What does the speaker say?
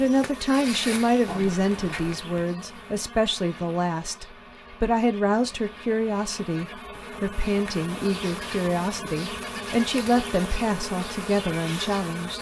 Another time she might have resented these words, especially the last, but I had roused her curiosity, her panting, eager curiosity, and she let them pass altogether unchallenged.